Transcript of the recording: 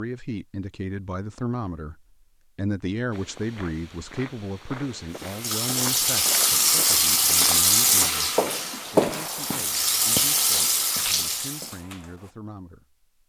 degree of heat indicated by the thermometer, and that the air which they breathed was capable of producing all the well-known effects of superheat and dynamic matter. They placed the eggs in each plate upon a tin frame near the thermometer.